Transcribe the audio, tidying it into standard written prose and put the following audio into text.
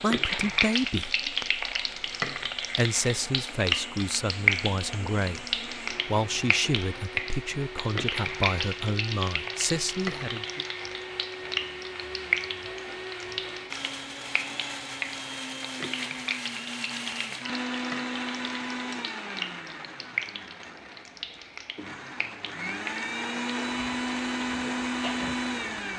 My pretty baby. And Cecily's face grew suddenly white and grey, while she shivered at the picture conjured up by her own mind. Cecily had a...